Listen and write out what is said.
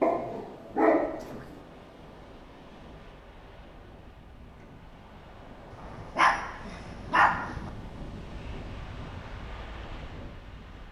(no speech)